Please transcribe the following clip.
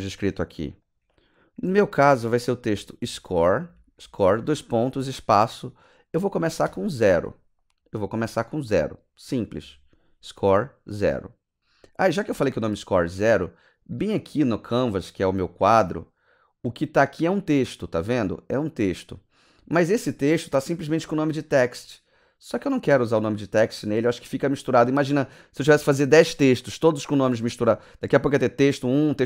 escrito aqui. No meu caso, vai ser o texto score, 2 pontos, espaço. Eu vou começar com 0. Simples. Score 0. Já que eu falei que o nome score 0, bem aqui no Canvas, que é o meu quadro, o que está aqui é um texto, tá vendo? É um texto. Mas esse texto está simplesmente com o nome de text. Só que eu não quero usar o nome de text nele, eu acho que fica misturado. Imagina se eu tivesse que fazer 10 textos, todos com nomes misturados. Daqui a pouco ia ter texto 1,